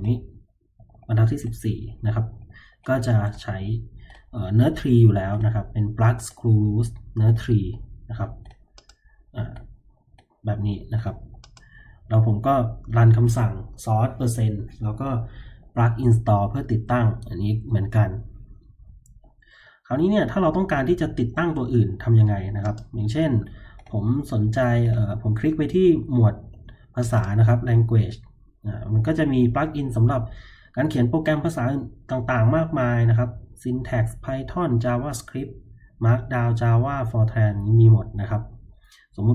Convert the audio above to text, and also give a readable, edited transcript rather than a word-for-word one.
นี้บรรทัดที่14นะครับก็จะใช้เนื้อทรีอยู่แล้วนะครับเป็น plug screw loose เนื้อทรีนะครับแบบนี้นะครับแล้วผมก็รันคำสั่ง source % แล้วก็ plug install เพื่อติดตั้งอันนี้เหมือนกันคราวนี้เนี่ยถ้าเราต้องการที่จะติดตั้งตัวอื่นทำยังไงนะครับอย่างเช่นผมสนใจผมคลิกไปที่หมวดภาษานะครับ language มันก็จะมี plugin สำหรับการเขียนโปรแกรมภาษาต่างๆมากมายนะครับ syntax python javascript markdown java fortran มีหมดนะครับ